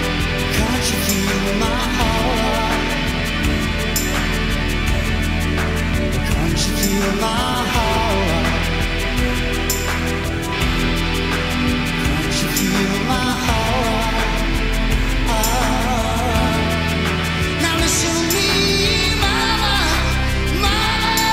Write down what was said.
Can't you feel my heart? Can't you feel my heart? Can't you feel my heart? Now listen to me.